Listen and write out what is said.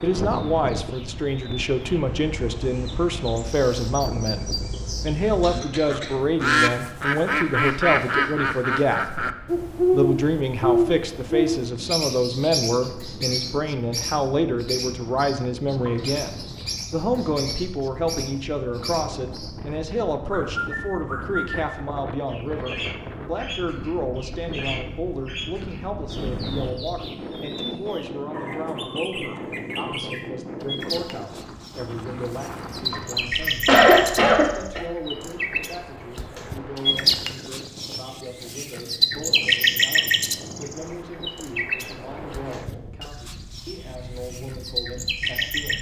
It is not wise for the stranger to show too much interest in the personal affairs of mountain men, and Hale left the judge berating them and went to the hotel to get ready for the gap, little dreaming how fixed the faces of some of those men were in his brain and how later they were to rise in his memory again. The homegoing people were helping each other across it, and as Hale approached the ford of a creek half a mile beyond the river, the black-haired girl was standing on a boulder looking helplessly at the yellow water, and two boys were on the ground below her. Opposite was the great courthouse. Every window lacked to see the brown thing. Yellow with rich tapestry, we go in and embrace about the upper windows, with memories of the food, and on the wall, counted, he as an old woman told him,